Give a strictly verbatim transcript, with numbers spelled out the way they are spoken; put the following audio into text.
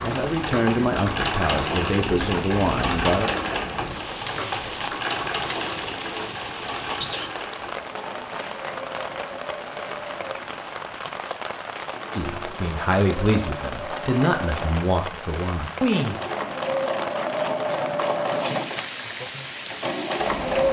As I returned to my uncle's palace, the vapours of the wine got up. He, being highly pleased with them, did not let them want for wine. Queen!